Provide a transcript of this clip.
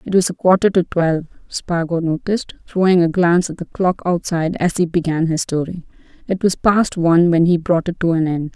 It was 12:15, Spargo noticed, throwing a glance at the clock outside as he began his story. It was past 1 when he brought it to an end.